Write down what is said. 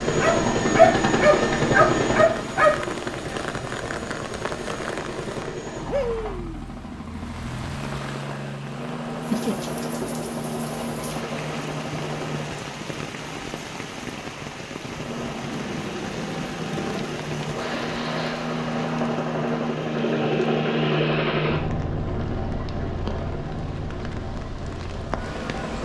(no speech)